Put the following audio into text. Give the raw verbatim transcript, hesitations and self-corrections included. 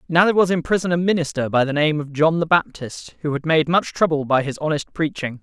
Now there was in prison a minister by the name of John the Baptist, who had made much trouble by his honest preaching.